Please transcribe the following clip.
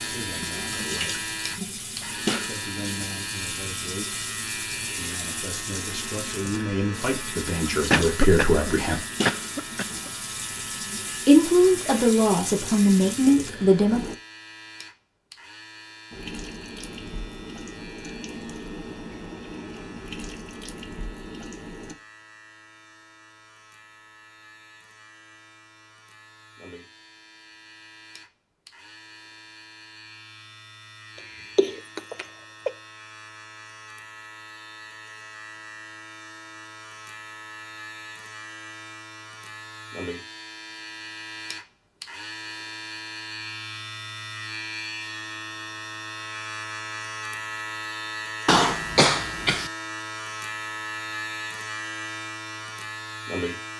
No distrust, or you may invite the danger you appear to apprehend. Influence of the laws upon the maintenance of the democracy.